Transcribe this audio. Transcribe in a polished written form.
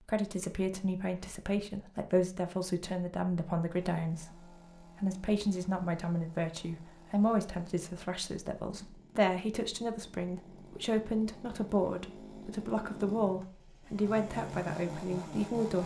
Creditors appear to need my anticipation, like those devils who turn the damned upon the gridirons. And as patience is not my dominant virtue, I am always tempted to thrash those devils. There he touched another spring, which opened not a board, but a block of the wall, and he went out by that opening, leaving the door